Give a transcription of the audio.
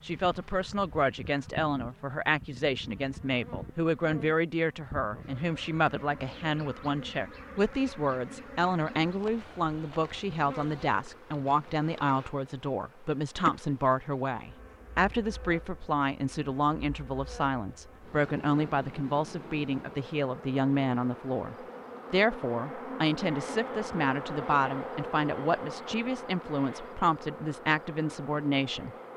She felt a personal grudge against Eleanor for her accusation against Mabel, who had grown very dear to her and whom she mothered like a hen with one chick. With these words, Eleanor angrily flung the book she held on the desk and walked down the aisle towards the door, but Miss Thompson barred her way. After this brief reply ensued a long interval of silence, broken only by the convulsive beating of the heel of the young man on the floor. Therefore, I intend to sift this matter to the bottom and find out what mischievous influence prompted this act of insubordination.